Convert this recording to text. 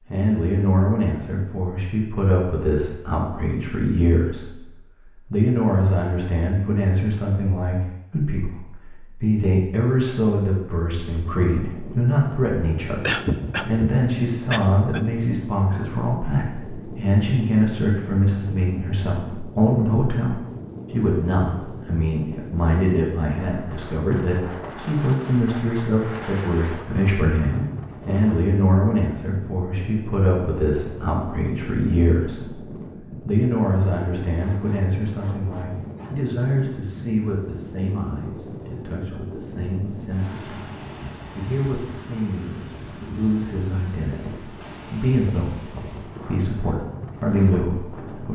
And Leonora would answer, for she put up with this outrage for years. Leonora, as I understand, would answer something like, good people, be they ever so diverse in creed, do not threaten each other. And then she saw that Maisie's boxes were all packed, and she began a search for Mrs. Maiden herself, all over the hotel. She would not, have minded if I had discovered that she was the mistress of Edward Ashburnham. And Leonora would answer, for she put up with this outrage for years. Leonora, as I understand, would answer something like, he desires to see with the same eyes, to touch with the same senses, to hear with the same ears, to lose his identity, be alone, be supported, hardly move,